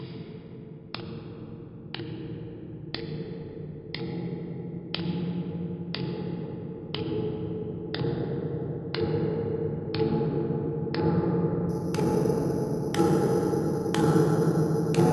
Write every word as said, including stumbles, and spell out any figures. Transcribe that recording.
(no speech)